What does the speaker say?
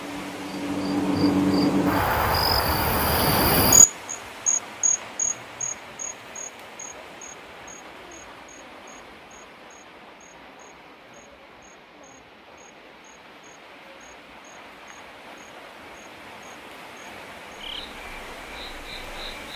(no speech)